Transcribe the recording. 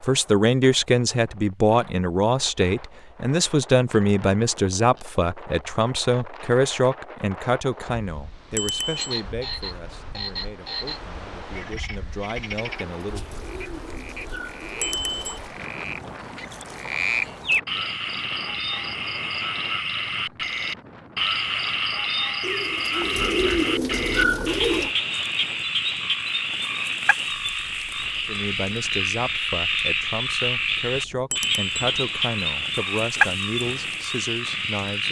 First, the reindeer skins had to be bought in a raw state, and this was done for me by Mr. Zapfa at Tromsø, Karasjok, and Kautokeino. They were specially baked for us and were made of oatmeal with the addition of dried milk and a little... by Mr. Zapfa at Tromsø, Karasjok, and Kautokeino of rust on needles, scissors, knives,